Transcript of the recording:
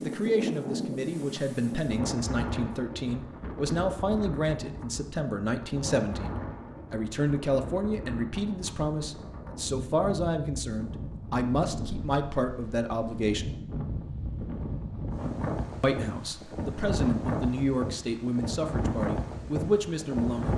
The creation of this committee, which had been pending since 1913, was now finally granted in September 1917. I returned to California and repeated this promise, and so far as I am concerned, I must keep my part of that obligation. White House, the president of the New York State Women's Suffrage Party, with which Mr. Maloney